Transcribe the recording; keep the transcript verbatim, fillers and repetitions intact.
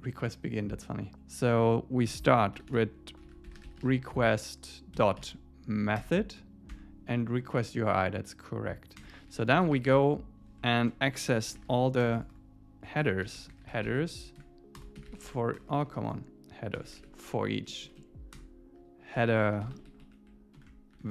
request begin, that's funny. So we start with request dot method and request U I, that's correct. So then we go and access all the headers, headers for, oh, come on, headers for each header